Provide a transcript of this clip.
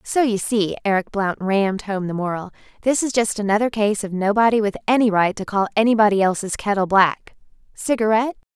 So you see, Eric Blount rammed home the moral. This is just another case of nobody with any right to call anybody else's kettle black. Cigarette?